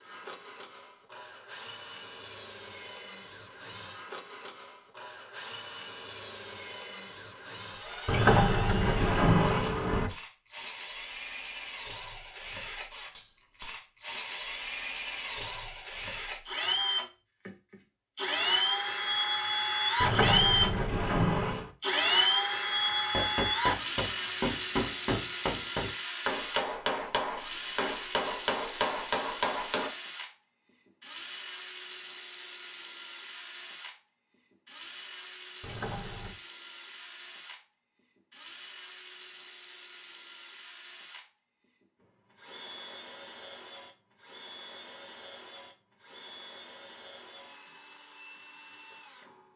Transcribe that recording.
(no speech)